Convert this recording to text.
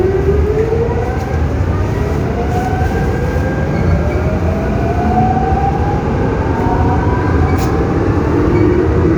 (no speech)